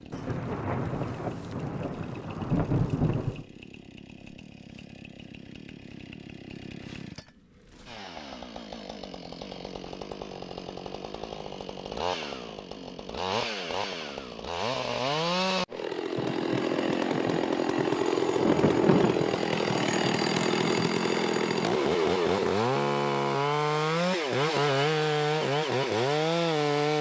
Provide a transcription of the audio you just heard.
(no speech)